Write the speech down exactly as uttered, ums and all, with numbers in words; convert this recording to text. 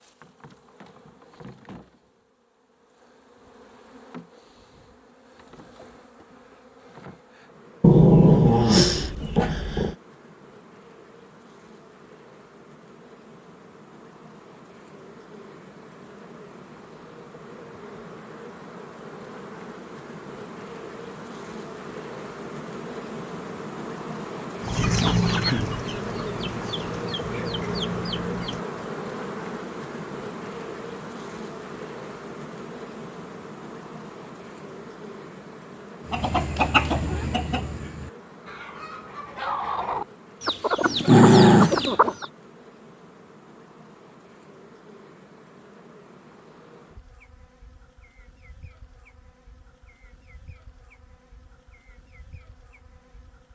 (no speech)